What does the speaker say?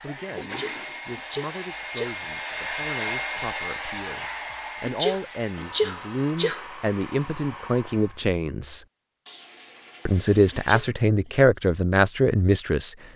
But again, with smothered explosions, the Polonaise proper appears, and all ends in gloom and the impotent clanking of chains. It is to ascertain the character of the master and mistress